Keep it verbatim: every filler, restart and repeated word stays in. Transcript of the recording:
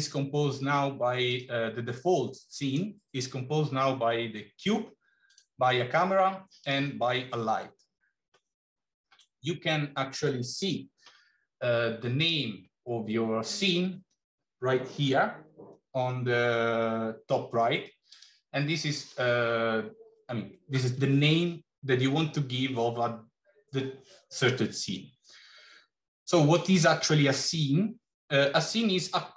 is composed now by uh, the default scene is composed now by the cube, by a camera, and by a light. You can actually see uh, the name of your scene right here on the top right. And this is, uh, I mean, this is the name that you want to give of a, the certain scene. So what is actually a scene? Uh, a scene is a